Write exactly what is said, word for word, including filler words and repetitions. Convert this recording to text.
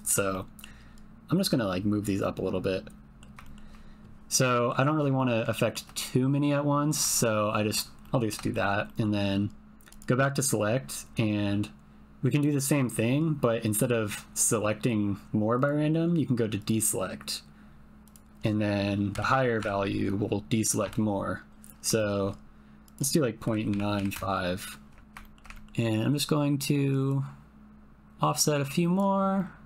So I'm just gonna like move these up a little bit. So I don't really want to affect too many at once, so I just I'll just do that, and then go back to select, and we can do the same thing, but instead of selecting more by random, you can go to deselect, and then the higher value will deselect more. So let's do like zero point nine five, and I'm just going to offset a few more,